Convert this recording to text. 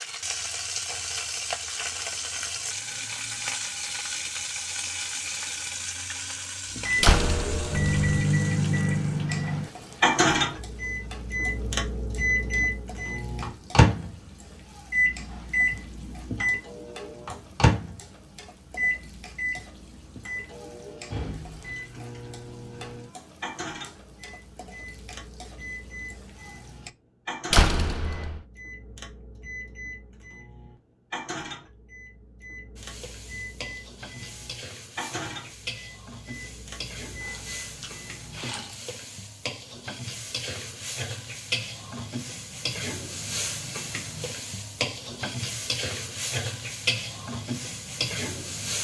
(no speech)